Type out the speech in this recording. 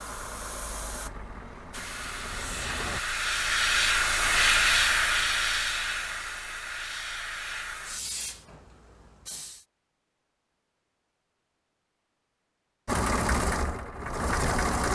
(no speech)